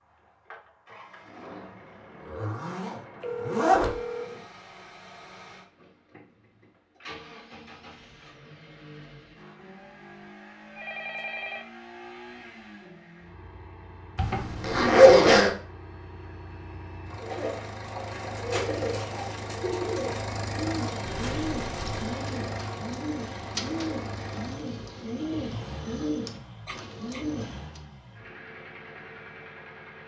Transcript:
(no speech)